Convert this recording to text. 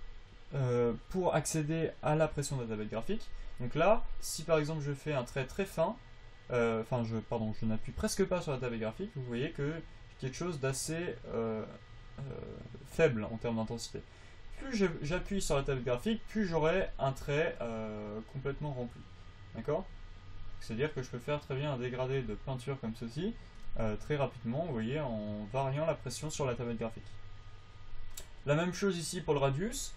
pour accéder à la pression de la tablette graphique. Donc là, si par exemple je fais un trait très fin, je n'appuie presque pas sur la tablette graphique, vous voyez que j'ai quelque chose d'assez faible en termes d'intensité. Plus j'appuie sur la tablette graphique, plus j'aurai un trait complètement rempli. D'accord? C'est-à-dire que je peux faire très bien un dégradé de peinture comme ceci, très rapidement, vous voyez, en variant la pression sur la tablette graphique. La même chose ici pour le radius.